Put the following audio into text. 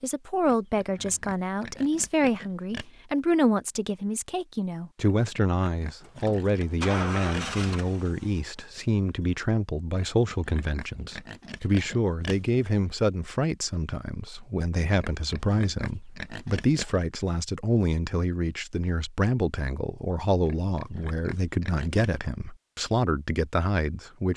There's a poor old beggar just gone out, and he's very hungry, and Bruno wants to give him his cake, you know." To Western eyes, already the young men in the older East seemed to be trampled by social conventions. To be sure, they gave him sudden fright sometimes, when they happened to surprise him. But these frights lasted only until he reached the nearest bramble tangle or hollow log where they could not get at him. Slaughtered to get the hides, which